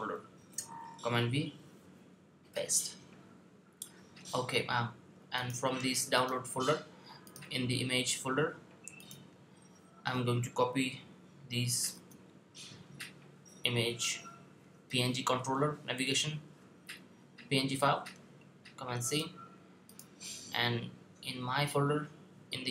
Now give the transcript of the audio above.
folder. Command V, paste. Okay, and from this download folder, in the image folder, I'm going to copy this image PNG controller navigation PNG file. Command C, and in my folder,